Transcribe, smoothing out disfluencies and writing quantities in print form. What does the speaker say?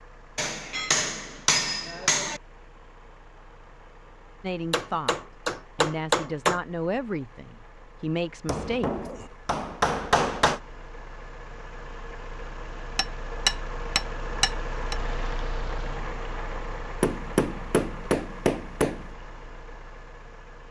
Thought, and as he does not know everything, he makes mistakes.